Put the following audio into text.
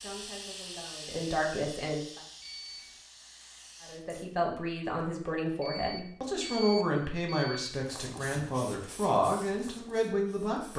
in darkness and that he felt breathe on his burning forehead. I'll just run over and pay my respects to Grandfather Frog and to Redwing the Blackbird.